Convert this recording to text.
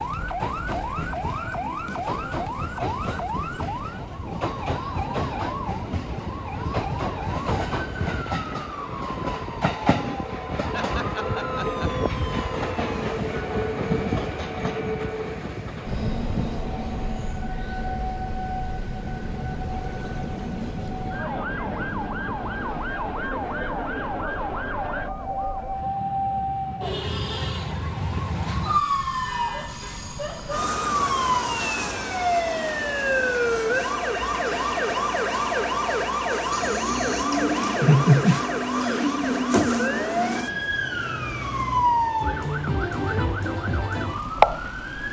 (no speech)